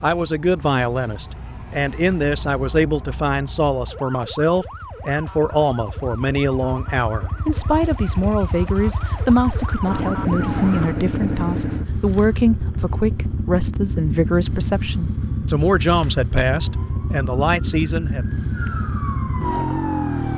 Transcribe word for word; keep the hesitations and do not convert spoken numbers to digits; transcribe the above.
I was a good violinist, and in this I was able to find solace for myself and for Alma for many a long hour. In spite of these moral vagaries, the master could not help noticing in her different tasks the working of a quick, restless, and vigorous perception. So more joms had passed, and the light season had...